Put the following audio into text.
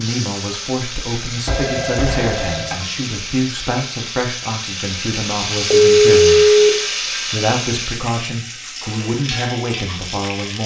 Nemo was forced to open the spigots of his air tanks and shoot a few spouts of fresh oxygen through the Nautilus's interior. Without this precaution, he wouldn't have awakened the following morning.